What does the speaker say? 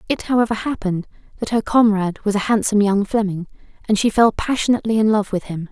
It however happened that her comrade was a handsome young Fleming, and she fell passionately in love with him.